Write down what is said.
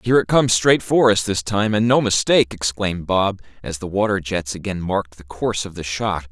"Here it comes straight for us this time, and no mistake!" exclaimed Bob, as the water jets again marked the course of the shot.